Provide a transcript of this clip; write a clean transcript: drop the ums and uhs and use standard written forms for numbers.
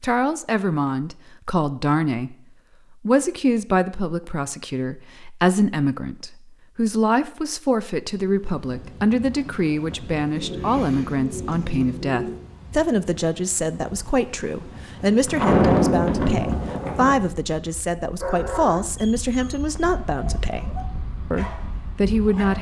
Charles Evrémonde, called Darnay, was accused by the public prosecutor as an emigrant, whose life was forfeit to the Republic under the decree which banished all emigrants on pain of death. 7 of the judges said that was quite true, and Mr. Hampton was bound to pay. 5 of the judges said that was quite false, and Mr. Hampton was not bound to pay. That he would not